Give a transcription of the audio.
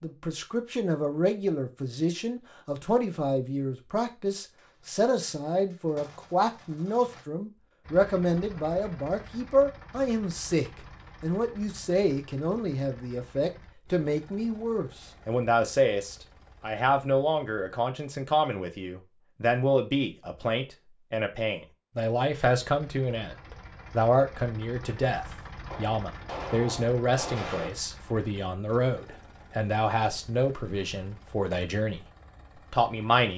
the prescription of a regular physician of 25 years' practice set aside for a quack nostrum recommended by a barkeeper? I am sick, and what you say can only have the effect to make me worse. And when thou sayest, I have no longer a conscience in common with you, then will it be a plaint and a pain. Thy life has come to an end. Thou art come near to death, Yama. There is no resting place for thee on the road, and thou hast no provision for thy journey. Taught me Mine